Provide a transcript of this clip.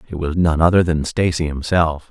It was none other than Stacy himself.